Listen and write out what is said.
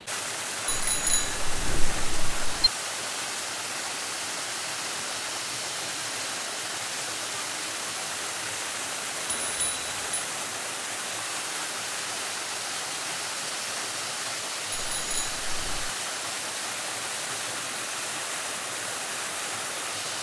(no speech)